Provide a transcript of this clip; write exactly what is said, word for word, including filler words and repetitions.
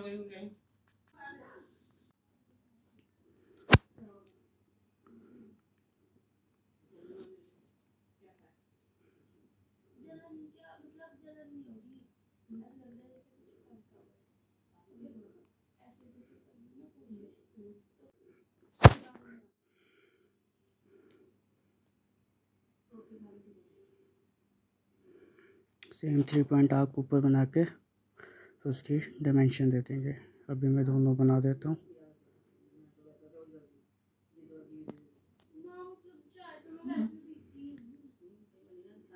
Same three point arc ऊपर बना के उसकी डायमेंशन दे देंगे। अभी मैं दोनों बना देता हूँ।